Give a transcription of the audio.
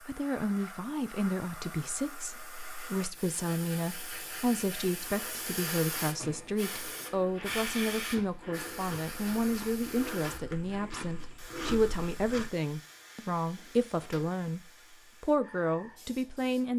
But there are only 5, and there ought to be 6, whispered Salamina, as if she expected to be heard across the street. Oh, the blessing of a female correspondent when one is really interested in the absent. She would tell me everything wrong if left alone. Poor girl, to be plain and